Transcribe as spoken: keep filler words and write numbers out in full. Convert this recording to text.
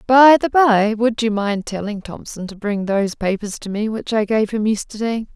By the by, would you mind telling Thompson to bring those papers to me which I gave him yesterday?